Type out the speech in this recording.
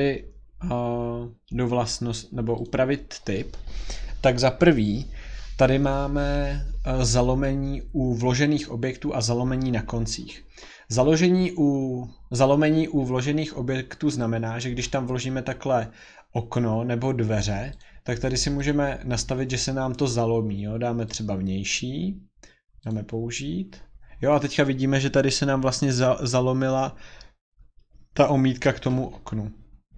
do vlastnost nebo upravit typ, tak za prvý tady máme zalomení u vložených objektů a zalomení na koncích. Zalomení u vložených objektů znamená, že když tam vložíme takhle okno nebo dveře, tak tady si můžeme nastavit, že se nám to zalomí. Jo? Dáme třeba vnější, dáme použít. Jo, a teďka vidíme, že tady se nám vlastně zalomila ta omítka k tomu oknu.